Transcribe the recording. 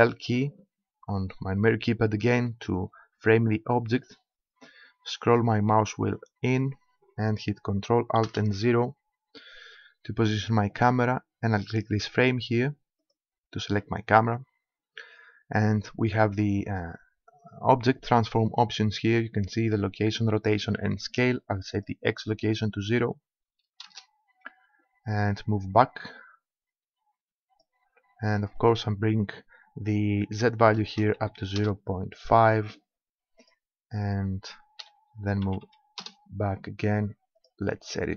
L key on my mirror keypad again to frame the object, scroll my mouse wheel in and hit Ctrl Alt and 0 to position my camera, and I'll click this frame here to select my camera, and we have the object transform options here. You can see the location, rotation and scale. I'll set the X location to 0 and move back, and of course I'm bringing the Z value here up to 0.5 and then move back again. Let's set it